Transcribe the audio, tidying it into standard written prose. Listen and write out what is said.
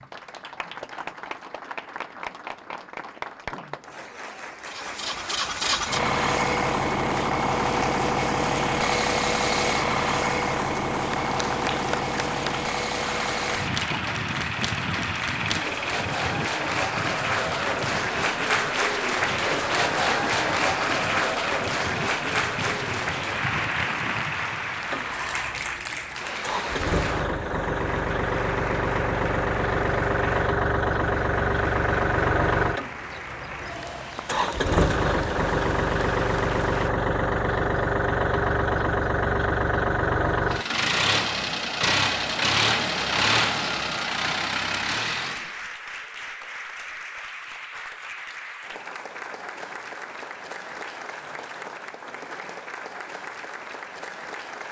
(no speech)